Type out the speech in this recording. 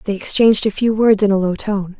They exchanged a few words in a low tone.